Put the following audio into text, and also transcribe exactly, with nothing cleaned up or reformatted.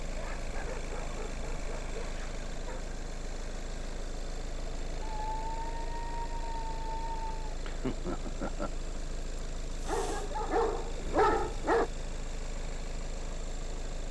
(no speech)